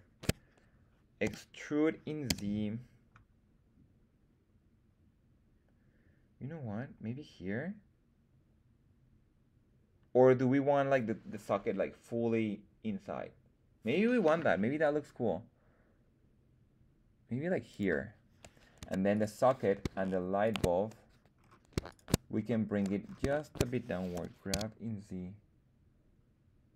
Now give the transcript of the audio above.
extrude in Z. You know what? Maybe here? Or do we want like the socket like fully inside? Maybe we want that. Maybe that looks cool. Maybe like here. And then the socket and the light bulb, we can bring it just a bit downward. Grab in Z.